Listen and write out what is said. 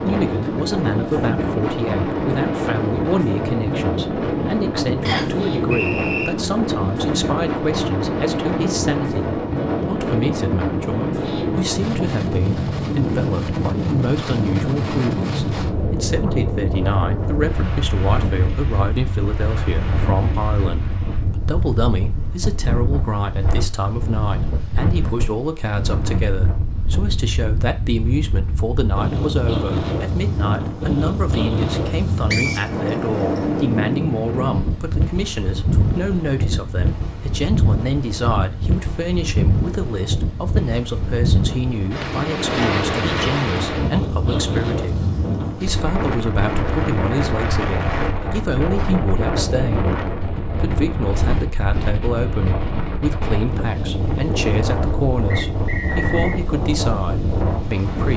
Newlighan was a man of about 48, without family or near connections, and eccentric to a degree that sometimes inspired questions as to his sanity. "Not for me," said Mountjoy, who seemed to have been enveloped by most unusual prudence. In 1739, the Reverend Mr. Whitefield arrived in Philadelphia from Ireland. But Double Dummy is a terrible grind at this time of night, and he pushed all the cards up together, so as to show that the amusement for the night was over. At midnight, a number of the Indians came thundering at their door, demanding more rum, but the commissioners took no notice of them. The gentleman then desired he would furnish him with a list of the names of persons he knew by experience to be generous and public-spirited. His father was about to put him on his legs again, if only he would abstain. But Vignoles had the card table open, with clean packs and chairs at the corners, before he could decide, being